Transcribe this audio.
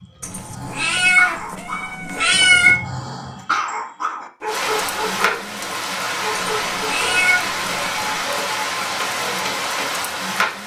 (no speech)